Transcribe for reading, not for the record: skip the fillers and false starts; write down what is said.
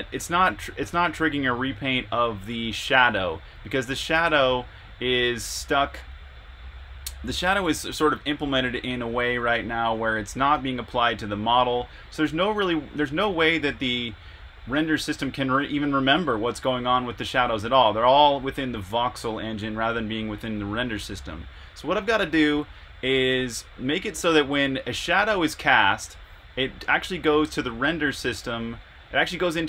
It's not triggering a repaint of the shadow, because the shadow is stuck. The shadow is sort of implemented in a way right now where it's not being applied to the model. So there's no way that the render system can even remember what's going on with the shadows at all. They're all within the voxel engine rather than being within the render system. So what I've got to do is make it so that when a shadow is cast, it actually goes to the render system. It actually goes into